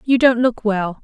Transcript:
You don't look well.